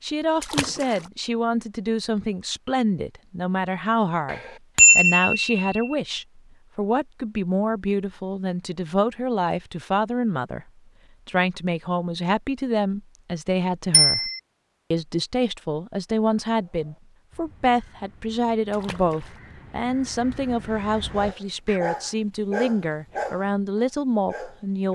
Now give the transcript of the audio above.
She had often said she wanted to do something splendid, no matter how hard. And now she had her wish. For what could be more beautiful than to devote her life to father and mother, trying to make home as happy to them as they had to her. As distasteful as they once had been, for Beth had presided over both, and something of her housewifely spirit seemed to linger around the little mob in the old